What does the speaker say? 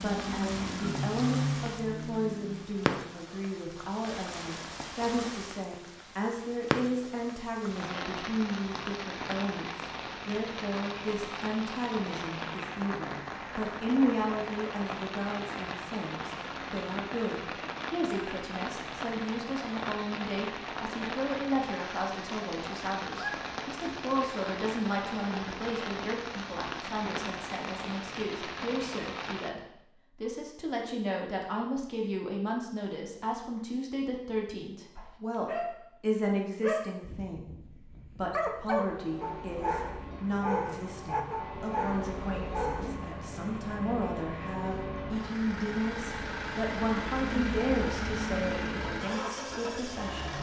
but as the elements of their poison do agree with our elements, that is to say, as there is antagonism between these different elements, therefore this antagonism is evil. But in reality, as regards themselves, they are good. Here, Siegfried, said Eustace on the following day, as he threw a letter across the table to Salvus. Mr. Borlsover doesn't like to have any place with your people, Salvus had said as an excuse. Dear sir, he read, this is to let you know that I must give you a month's notice as from Tuesday the 13th. Wealth is an existing thing, but poverty is non-existing. Of one's acquaintances that sometime or other have eaten dinners, but one hardly dares to say against the procession.